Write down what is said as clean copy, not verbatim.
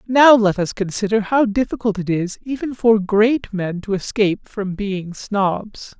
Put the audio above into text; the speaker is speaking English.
Now let us consider how difficult it is even for great men to escape from being snobs.